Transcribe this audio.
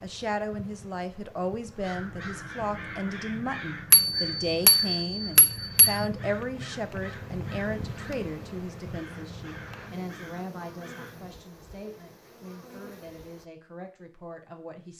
A shadow in his life had always been that his flock ended in mutton, that a day came and found every shepherd an errant traitor to his defenseless sheep. And as the rabbi does not question the statement, we infer that it is a correct report of what he